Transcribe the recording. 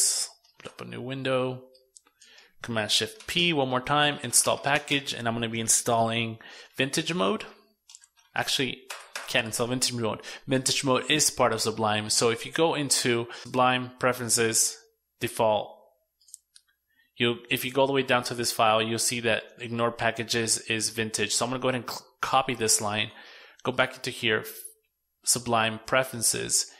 Put up a new window. Command-Shift-P one more time, install package, and I'm going to be installing Vintage Mode. Actually, can't install Vintage Mode. Vintage Mode is part of Sublime. So if you go into Sublime Preferences, Default, if you go all the way down to this file, you'll see that Ignore Packages is Vintage. So I'm going to go ahead and copy this line, go back into here, Sublime Preferences,